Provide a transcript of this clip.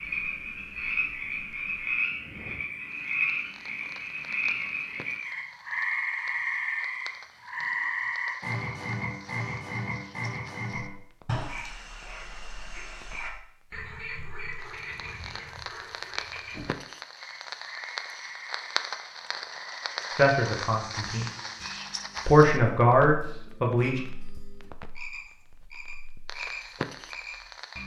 Successors of Constantine. Portion of Guards, Oblique